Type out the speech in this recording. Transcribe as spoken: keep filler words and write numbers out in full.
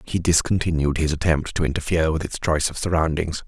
he discontinued his attempt to interfere with its choice of surroundings.